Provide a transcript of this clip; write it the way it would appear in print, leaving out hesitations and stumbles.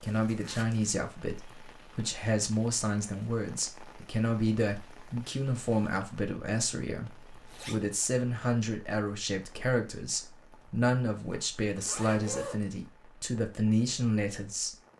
cannot be the Chinese alphabet, which has more signs than words. It cannot be the cuneiform alphabet of Assyria, with its 700 arrow-shaped characters, none of which bear the slightest affinity to the Phoenician letters